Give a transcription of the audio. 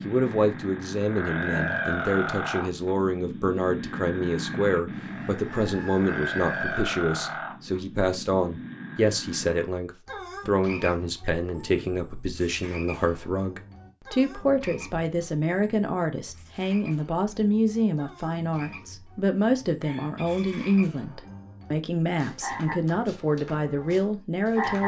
He would have liked to examine him then, and there touching his lowering of Bernard to Crimea Square, but the present moment was not propitious, so he passed on. "Yes," he said at length, throwing down his pen and taking up a position on the hearth-rug. 2 portraits by this American artist hang in the Boston Museum of Fine Arts, but most of them are owned in England, making maps, and could not afford to buy the real narrow-tailed